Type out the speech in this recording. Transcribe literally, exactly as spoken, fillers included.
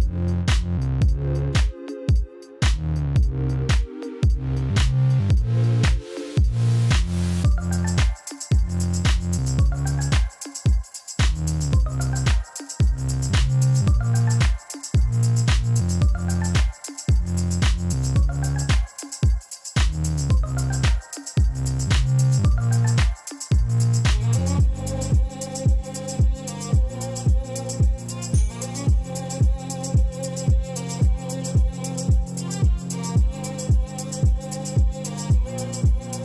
(no speech)